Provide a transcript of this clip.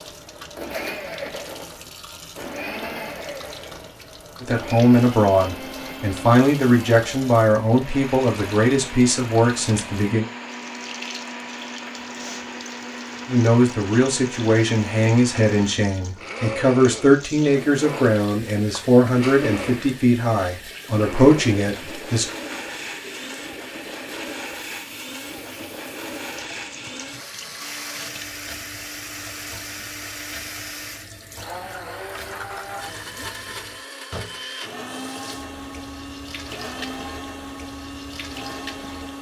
At home and abroad. And finally, the rejection by our own people of the greatest piece of work since the beginning. He knows the real situation, hang his head in shame. It covers 13 acres of ground and is 450 feet high. On approaching it, this